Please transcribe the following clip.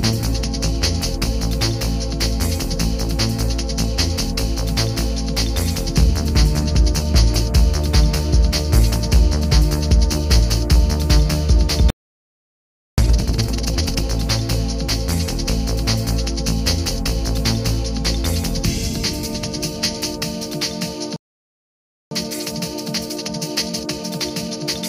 (no speech)